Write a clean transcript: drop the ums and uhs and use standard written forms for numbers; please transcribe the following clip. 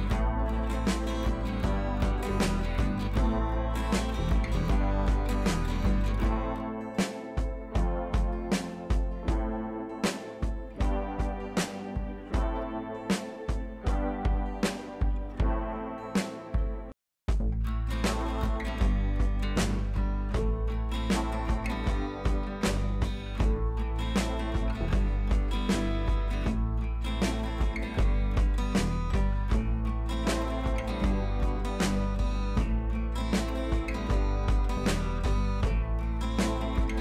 (no speech)